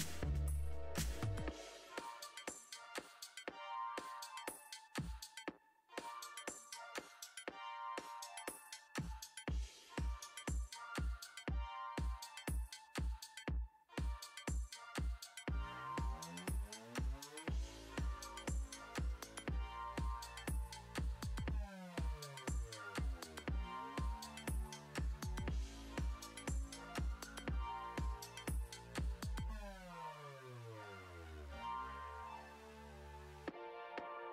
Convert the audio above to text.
(no speech)